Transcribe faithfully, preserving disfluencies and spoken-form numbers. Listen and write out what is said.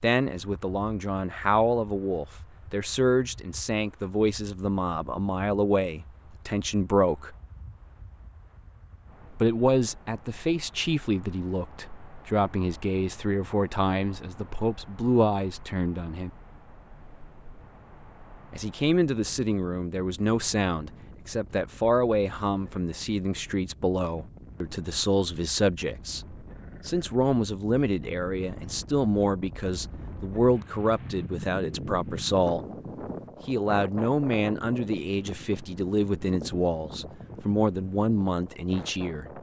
Then, as with the long-drawn howl of a wolf, there surged and sank the voices of the mob a mile away. Tension broke. But it was at the face chiefly that he looked, dropping his gaze three or four times as the Pope's blue eyes turned on him. As he came into the sitting room, there was no sound, except that far-away hum from the seething streets below, to the souls of his subjects. Since Rome was of limited area, and still more because the world corrupted without its proper Saul, he allowed no man under the age of fifty to live within its walls for more than one month in each year.